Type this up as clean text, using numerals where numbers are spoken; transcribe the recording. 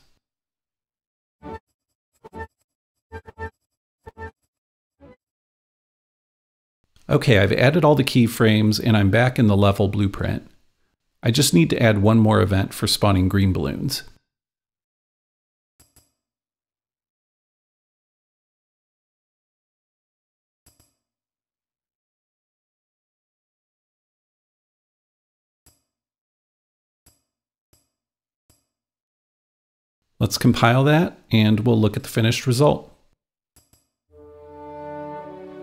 Okay, I've added all the keyframes and I'm back in the level blueprint. I just need to add one more event for spawning green balloons. Let's compile that and we'll look at the finished result.